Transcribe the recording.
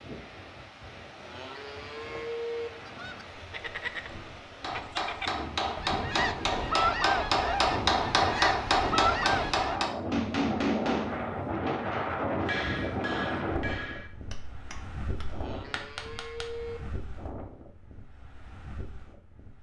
(no speech)